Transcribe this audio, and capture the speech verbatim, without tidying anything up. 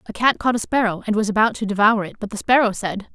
A cat caught a sparrow and was about to devour it, but the sparrow said,